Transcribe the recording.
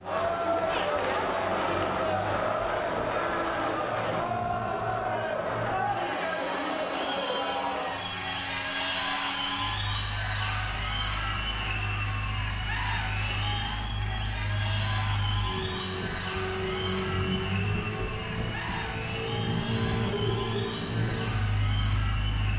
(no speech)